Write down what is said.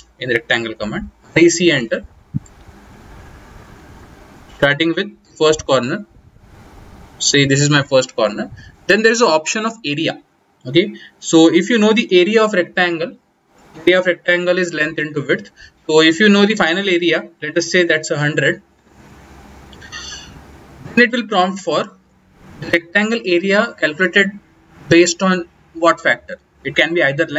in the rectangle command. IC enter, starting with first corner. Say this is my first corner. Then there is an option of area. Okay, so if you know the area of rectangle is length into width. So if you know the final area, let us say that's 100, then it will prompt for rectangle area calculated based on what factor. It can be either length